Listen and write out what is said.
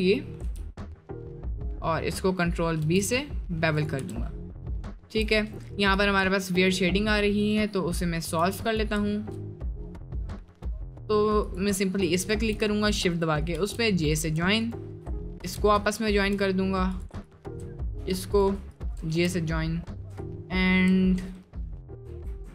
ये और इसको कंट्रोल B से बेवल कर दूँगा। ठीक है, यहाँ पर हमारे पास वियर्ड शेडिंग आ रही है तो उसे मैं सॉल्व कर लेता हूँ। तो मैं सिंपली इस पर क्लिक करूँगा, शिफ्ट दबा के उस पर J से ज्वाइन, इसको आपस में ज्वाइन कर दूँगा, इसको J से ज्वाइन एंड